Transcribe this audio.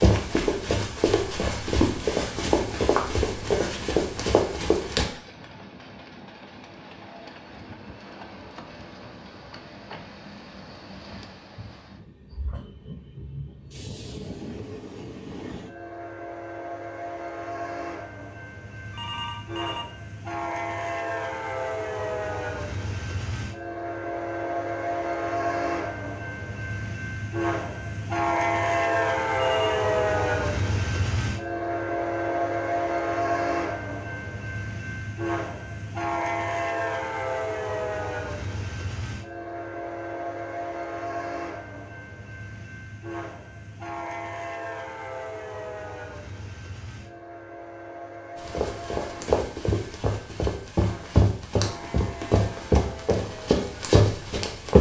(no speech)